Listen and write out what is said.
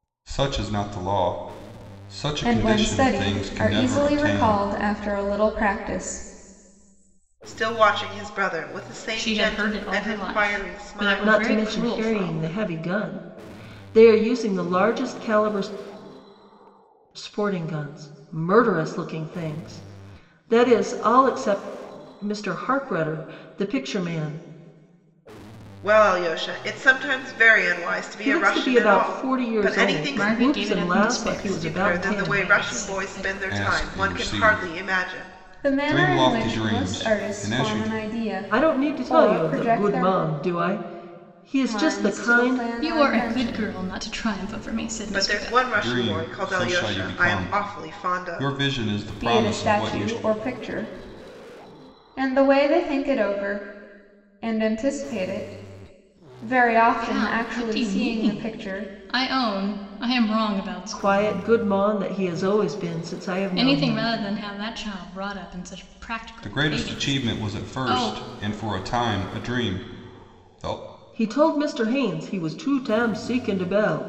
Such is not the law. Such a and condition when studied, of things can are easily recalled after a little practice. Still watching his brother with the same gentle and inquiring smile. Not to mention carrying the heavy gun. They are using the largest caliber sporting guns, murderous-looking things. That is, all except Mr. Harkrudder, the picture man. Well, Alyosha, it's sometimes very unwise to be a Russian at all. About 40 years but anything whoops and laughs like he was about 10. Than the way Russian boys spend their time, one can hardly imagine. The manner in which most artists form an idea. I don't need to tell you of the good mom, do I? He is just the kind... You are a good girl not to triumph over me, said Mr. But there's one Russian boy called Alyosha I am awfully fond of. Your vision is the promise of what you... Be it a statue or picture. And the way they think it over and anticipate it, very often actually seeing the picture. I own I am wrong about school. Quiet, good mon that he has always been since I have known anything rather than have that child brought up in such practical... The greatest achievement was at first, and for a time, a dream. He told Mr. Haynes he was 2 times seeking to bell.